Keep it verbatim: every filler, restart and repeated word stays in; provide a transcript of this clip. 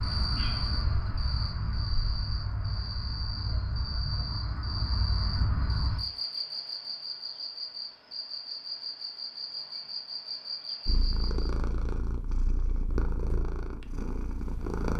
(no speech)